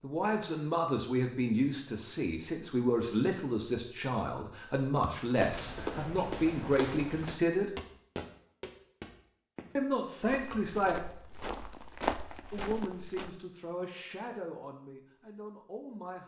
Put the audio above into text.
The wives and mothers we have been used to see since we were as little as this child, and much less, have not been greatly considered. I'm not thankless, a woman seems to throw a shadow on me, and on all my